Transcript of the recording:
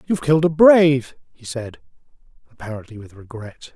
"You've killed a brave," he said, apparently with regret.